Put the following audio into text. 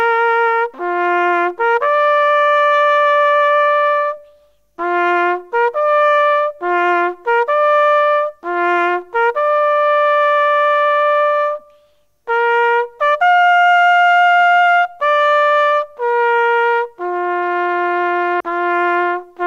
(no speech)